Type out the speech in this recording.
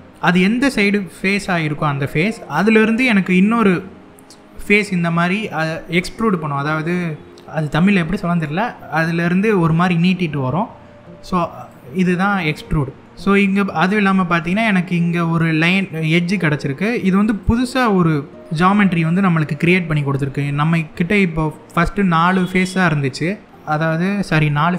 அது எந்த side face ஆகிருக்கோ அந்த ஃபேஸ் அதிலிருந்து எனக்கு இன்னொரு ஃபேஸ் இந்த மாதிரி எக்ஸ்ட்ரூட் பண்ணும். அதாவது அது தமிழில் எப்படி சொல்ல தெரியல, அதிலேருந்து ஒரு மாதிரி நீட்டிட்டு வரும். ஸோ இதுதான் எக்ஸ்ட்ரூட். ஸோ இங்கே அதுவும் இல்லாமல் பார்த்தீங்கன்னா எனக்கு இங்கே ஒரு லைன் எட்ஜு கிடச்சிருக்கு. இது வந்து புதுசாக ஒரு ஜாமெண்ட்ரி வந்து நம்மளுக்கு க்ரியேட் பண்ணி கொடுத்துருக்கு. நம்மக்கிட்ட இப்போ ஃபஸ்ட்டு 4 ஃபேஸாக இருந்துச்சு, அதாவது 4